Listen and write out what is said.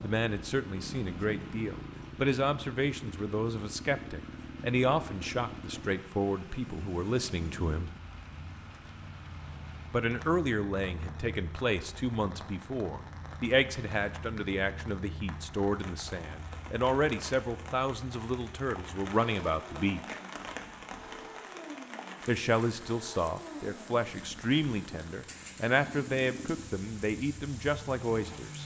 The man had certainly seen a great deal, but his observations were those of a skeptic, and he often shocked the straightforward people who were listening to him. But an earlier laying had taken place 2 months before. The eggs had hatched under the action of the heat stored in the sand, and already several thousands of little turtles were running about the beach. Their shell is still soft, their flesh extremely tender, and after they have cooked them, they eat them just like oysters.